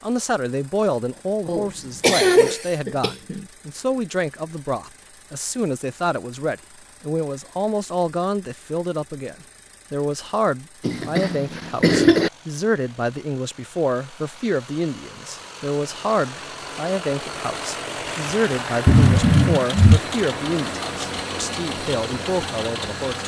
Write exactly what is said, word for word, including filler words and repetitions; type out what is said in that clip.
On the Saturday they boiled an old horse's leg which they had got, and so we drank of the broth, as soon as they thought it was ready, and when it was almost all gone, they filled it up again. There was hard by a banquet house, deserted by the English before, for fear of the Indians. There was hard by a banquet house, deserted by the English before, for fear of the Indians. Steve failed and broke all over the horses.